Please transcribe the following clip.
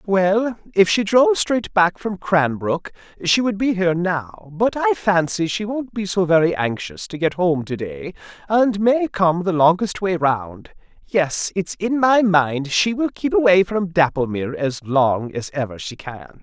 Well, if she drove straight back from Cranbrook, she would be here now, but I fancy she won't be so very anxious to get home today, and may come the longest way round. Yes, it's in my mind she will keep away from Dapplemere as long as ever she can.